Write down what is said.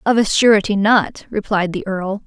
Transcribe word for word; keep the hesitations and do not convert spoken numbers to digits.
"Of a surety not," replied the Earl.